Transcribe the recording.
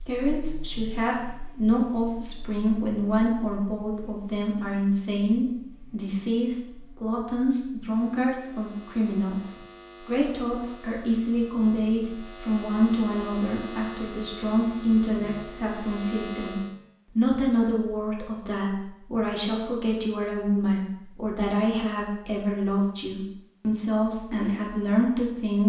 Parents should have no offspring when one or both of them are insane, diseased, gluttons, drunkards, or criminals. Great thoughts are easily conveyed from one to another after the strong intellects have conceived them. Not another word of that, or I shall forget you are a woman, or that I have ever loved you. Themselves and had learned to think